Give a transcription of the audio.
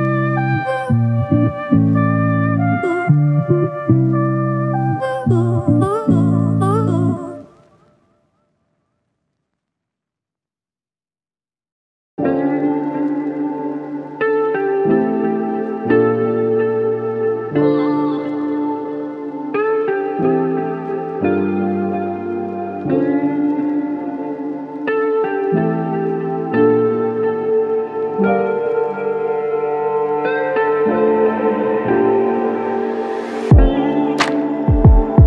(no speech)